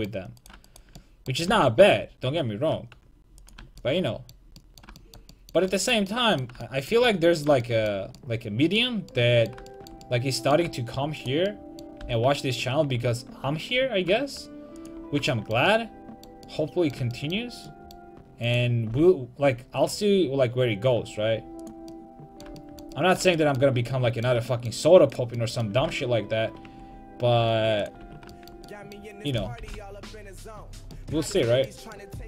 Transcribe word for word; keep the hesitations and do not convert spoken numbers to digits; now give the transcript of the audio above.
with them, which is not bad, don't get me wrong, but you know, but at the same time I feel like there's like a like a medium that like is starting to come here and watch this channel because I'm here, I guess, which I'm glad. Hopefully it continues, and we'll like I'll see like where it goes, right? I'm not saying that I'm gonna become like another fucking Soda Poppin or some dumb shit like that, but you know, we'll see, right?